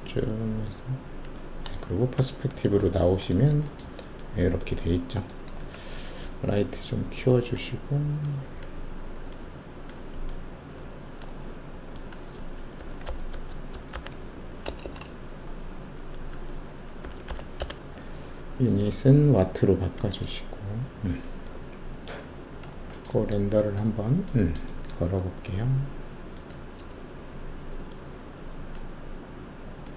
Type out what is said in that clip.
좀 해서 그리고 퍼스펙티브로 나오시면 이렇게 돼 있죠. 라이트 좀 키워주시고 유닛은 와트로 바꿔주시고 그 렌더를 한번 걸어볼게요.